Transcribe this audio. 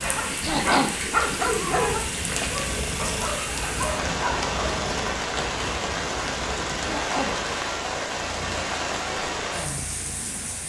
(no speech)